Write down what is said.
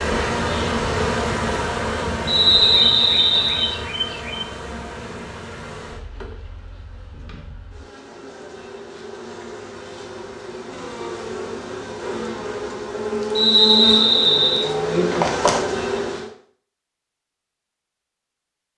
(no speech)